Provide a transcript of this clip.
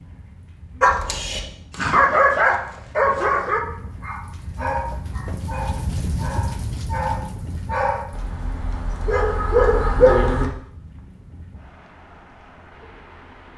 (no speech)